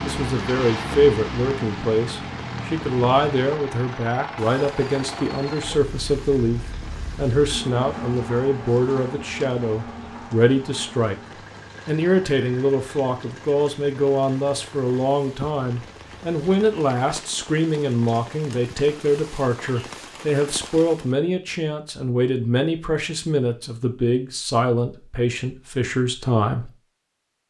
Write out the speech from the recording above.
This was a very favorite lurking place. She could lie there with her back right up against the undersurface of the leaf and her snout on the very border of its shadow, ready to strike. An irritating little flock of gulls may go on thus for a long time, and when at last, screaming and mocking, they take their departure, they have spoilt many a chance and wasted many precious minutes of the big, silent, patient fisher's time.